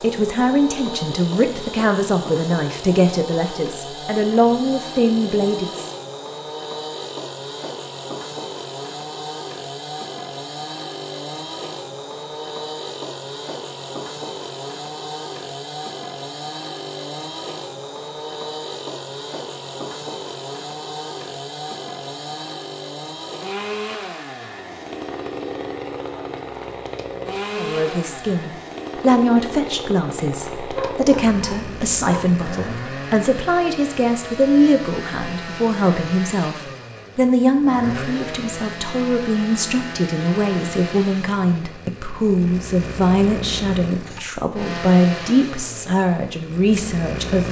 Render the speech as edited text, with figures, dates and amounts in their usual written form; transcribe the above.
It was her intention to rip the canvas off with a knife to get at the letters, and a long, thin bladed of his skin. Lanyard fetched glasses, a decanter, a siphon bottle, and supplied his guest with a liberal hand before helping himself. Then the young man proved himself tolerably instructed in the ways of womankind. The pools of violet shadow, troubled by a deep surge and resurge of